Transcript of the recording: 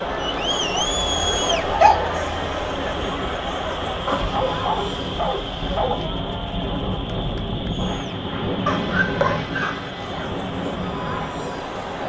(no speech)